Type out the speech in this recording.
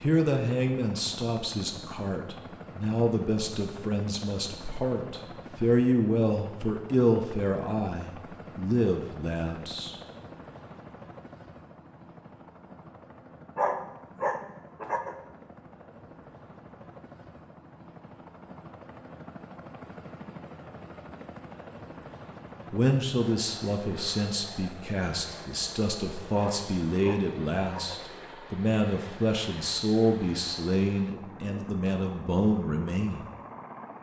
Here the hangman stops his cart, now the best of friends must part. Fare you well, for ill fare I. Live, lads. When shall this slough of sense be cast, this dust of thoughts be laid at last, the man of flesh and soul be slain, and the man of bone remain?